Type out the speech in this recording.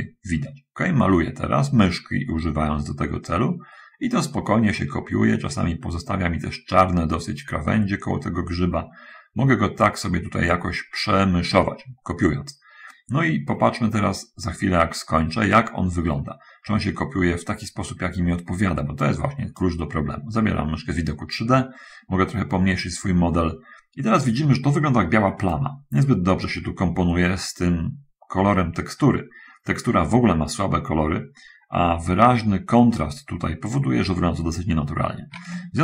widać. Okay? Maluję teraz myszki używając do tego celu i to spokojnie się kopiuje. Czasami pozostawia mi też czarne dosyć krawędzie koło tego grzyba. Mogę go tak sobie tutaj jakoś przemyszować, kopiując. No i popatrzmy teraz za chwilę, jak skończę, jak on wygląda. Czy on się kopiuje w taki sposób, jaki mi odpowiada, bo to jest właśnie klucz do problemu. Zabieram myszkę z widoku 3D, mogę trochę pomniejszyć swój model i teraz widzimy, że to wygląda jak biała plama. Niezbyt dobrze się tu komponuje z tym kolorem tekstury. Tekstura w ogóle ma słabe kolory, a wyraźny kontrast tutaj powoduje, że wygląda to dosyć nienaturalnie.